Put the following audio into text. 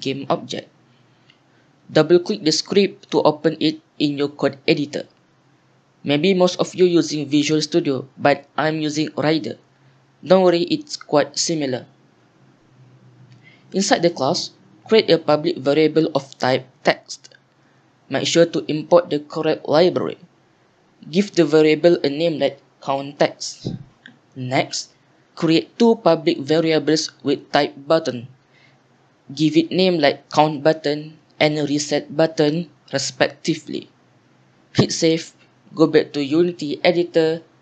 game object. Double-click the script to open it in your code editor. Maybe most of you using Visual Studio, but I'm using Rider. Don't worry, it's quite similar. Inside the class, create a public variable of type text. Make sure to import the correct library. Give the variable a name like countText. Next, create two public variables with type button. Give it name like countButton and resetButton respectively. Hit save, go back to Unity editor,